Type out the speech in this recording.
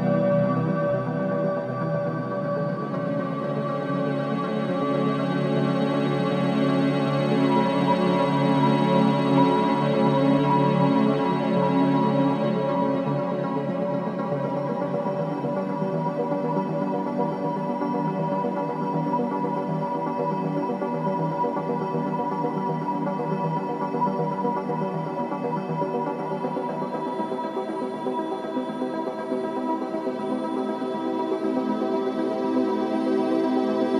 (no speech)